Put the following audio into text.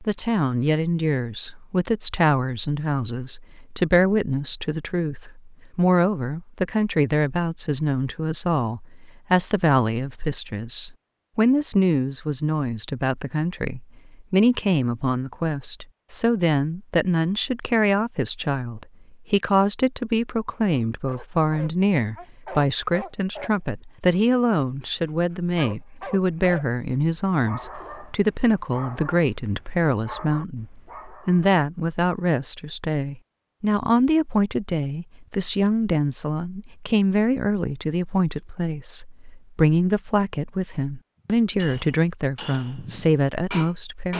The town yet endures, with its towers and houses, to bear witness to the truth. Moreover, the country thereabouts is known to us all, as the Valley of Pistres. When this news was noised about the country, many came upon the quest. So then, that none should carry off his child, he caused it to be proclaimed both far and near, by script and trumpet, that he alone should wed the maid who would bear her in his arms to the pinnacle of the great and perilous mountain, and that without rest or stay. Now on the appointed day, this young dansellon came very early to the appointed place, bringing the flacket with him, not endure to drink therefrom, save at utmost peril.